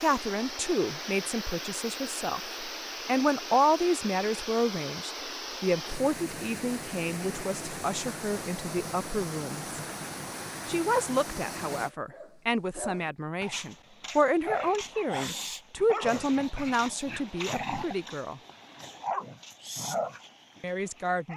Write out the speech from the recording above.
Catherine, too, made some purchases herself, and when all these matters were arranged, the important evening came which was to usher her into the upper rooms. She was looked at, however, and with some admiration, for in her own hearing 2 gentlemen pronounced her to be a pretty girl. Mary's garden